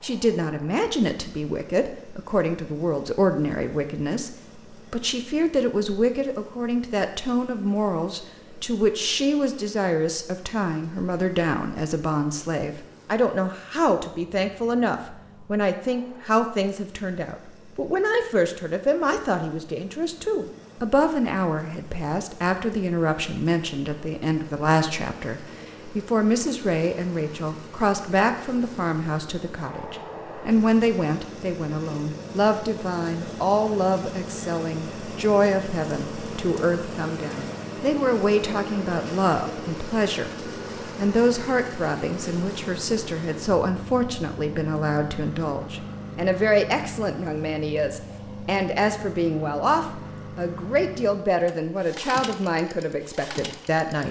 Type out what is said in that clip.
She did not imagine it to be wicked, according to the world's ordinary wickedness, but she feared that it was wicked according to that tone of morals to which she was desirous of tying her mother down as a bond slave. I don't know how to be thankful enough when I think how things have turned out. But when I first heard of him, I thought he was dangerous too. Above an hour had passed after the interruption mentioned at the end of the last chapter, before Mrs. Ray and Rachel crossed back from the farmhouse to the cottage. And when they went alone. Love divine, all love excelling, joy of heaven, to earth come down. They were away talking about love and pleasure, and those heart-throbbings in which her sister had so unfortunately been allowed to indulge. And a very excellent young man he is, and as for being well off, a great deal better than what a child of mine could have expected that night.